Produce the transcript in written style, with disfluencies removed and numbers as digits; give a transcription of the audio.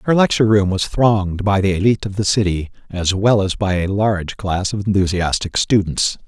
Her lecture room was thronged by the elite of the city, as well as by a large class of enthusiastic students.